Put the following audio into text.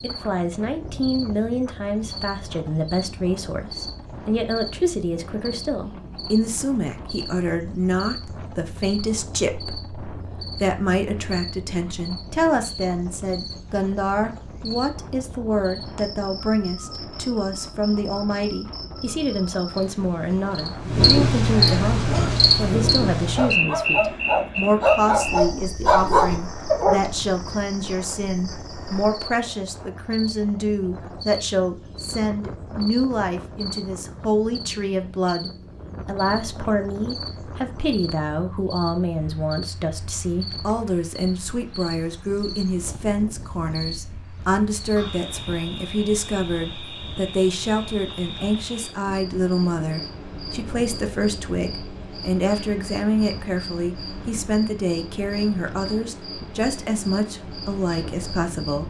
It flies 19 million times faster than the best racehorse, and yet electricity is quicker still. In Sumac, he uttered not the faintest chip that might attract attention. Tell us then, said Gundar, what is the word that thou bringest to us from the Almighty? He seated himself once more and nodded. The dream continued to haunt him, for he still had the shoes on his feet. More costly is the offering that shall cleanse your sin, more precious the crimson dew that shall send new life into this holy tree of blood. Alas, poor me, have pity thou, who all man's wants dost see. Alders and sweetbriars grew in his fence corners, undisturbed that spring, if he discovered that they sheltered an anxious-eyed little mother. She placed the first twig, and after examining it carefully, he spent the day carrying her others just as much alike as possible.